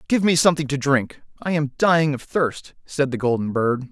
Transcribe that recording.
"Give me something to drink. I am dying of thirst," said the golden bird.